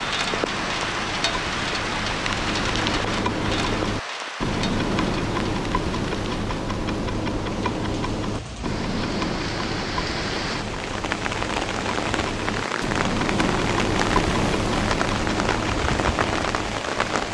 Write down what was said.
(no speech)